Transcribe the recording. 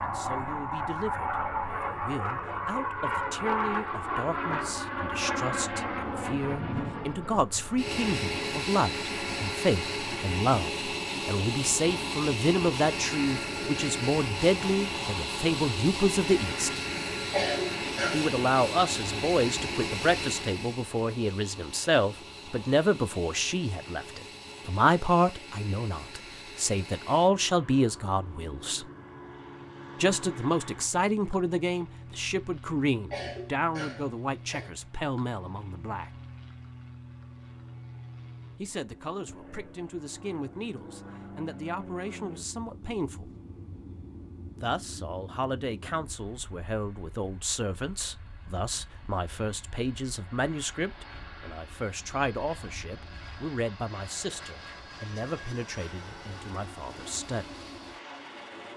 and so you will be delivered, if you will, out of the tyranny of darkness and distrust and fear into God's free kingdom of light and faith and love, and will be safe from the venom of that tree which is more deadly than the fabled Upas of the East. He would allow us as boys to quit the breakfast table before he had risen himself, but never before she had left it. For my part, I know not, save that all shall be as God wills. Just at the most exciting point of the game, the ship would careen, and down would go the white checkers pell-mell among the black. He said the colors were pricked into the skin with needles, and that the operation was somewhat painful. Thus, all holiday councils were held with old servants. Thus, my first pages of manuscript, when I first tried authorship, were read by my sister, and never penetrated into my father's study.